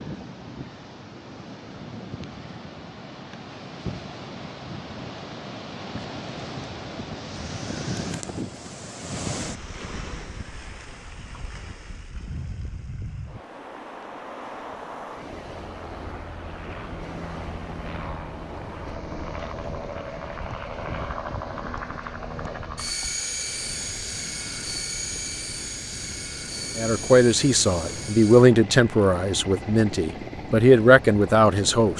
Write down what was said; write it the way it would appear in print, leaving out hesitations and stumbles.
Or quite as he saw it, and be willing to temporize with Minty, but he had reckoned without his host.